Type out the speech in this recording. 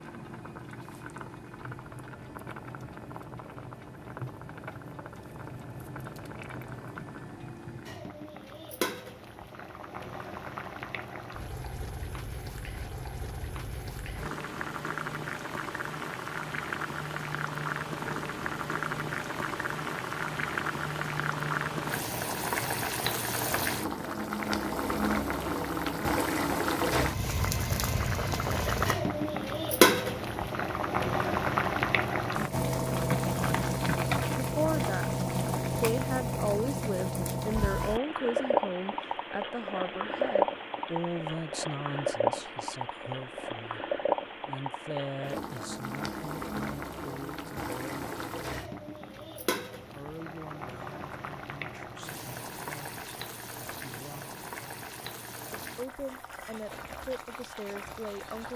They had always lived in their own cozy home at the harbor head. All that's nonsense, he said hopefully. And there is nothing equal to everyone interested. It opened, and at the foot of the stairs lay Uncle